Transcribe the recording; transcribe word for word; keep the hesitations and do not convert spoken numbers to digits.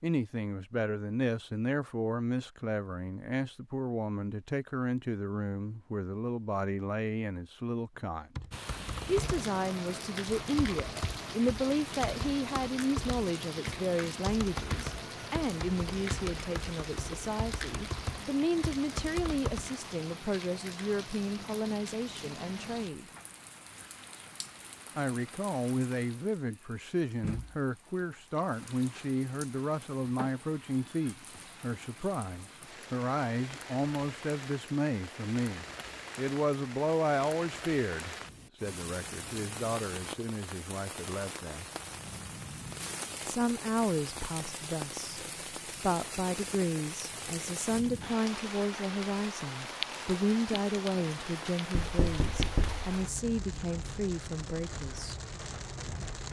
Anything was better than this, and therefore Miss Clavering asked the poor woman to take her into the room where the little body lay in its little cot. His design was to visit India, in the belief that he had in his knowledge of its various languages, and in the views he had taken of its society, the means of materially assisting the progress of European colonization and trade. I recall with a vivid precision her queer start when she heard the rustle of my approaching feet, her surprise, her eyes almost of dismay for me. "It was a blow I always feared," said the rector to his daughter as soon as his wife had left them. Some hours passed thus, but by degrees, as the sun declined towards the horizon, the wind died away into a gentle breeze, and the sea became free from breakers.